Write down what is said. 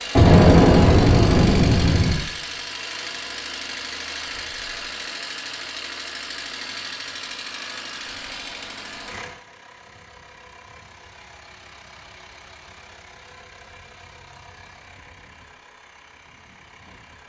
(no speech)